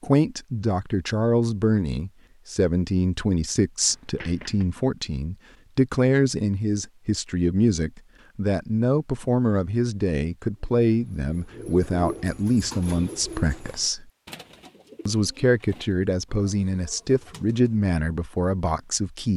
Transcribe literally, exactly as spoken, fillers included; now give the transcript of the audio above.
Quaint Doctor Charles Burney, seventeen twenty-six to eighteen fourteen, declares in his History of Music that no performer of his day could play them without at least a month's practice. It was caricatured as posing in a stiff, rigid manner before a box of keys.